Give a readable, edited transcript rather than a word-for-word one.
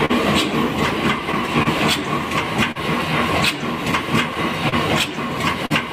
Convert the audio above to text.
(no speech)